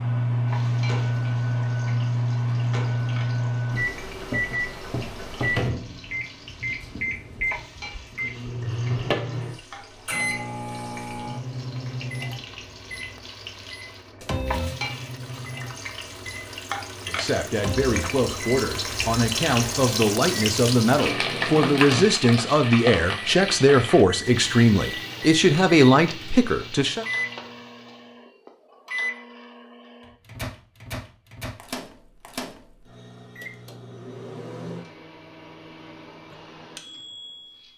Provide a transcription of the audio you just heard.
Except at very close quarters on account of the lightness of the metal. For the resistance of the air checks their force extremely. It should have a light picker to shut.